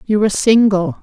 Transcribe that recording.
You were single.